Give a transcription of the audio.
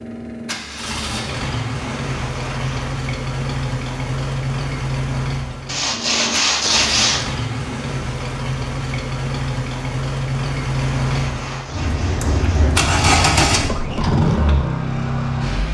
(no speech)